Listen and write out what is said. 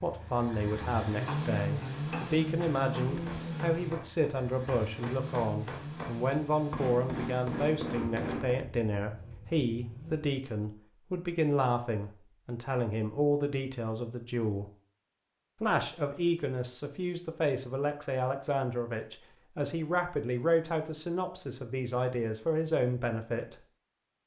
What fun they would have next day. The deacon imagined how he would sit under a bush and look on, and when von Boren began boasting next day at dinner, he, the deacon, would begin laughing and telling him all the details of the duel. A flash of eagerness suffused the face of Alexey Alexandrovitch as he rapidly wrote out a synopsis of these ideas for his own benefit.